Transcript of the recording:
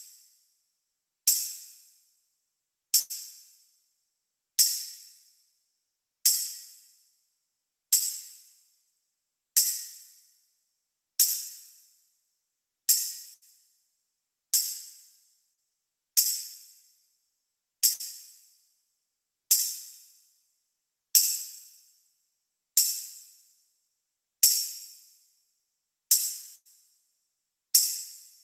(no speech)